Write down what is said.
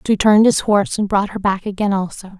returned his horse and brought her back again also.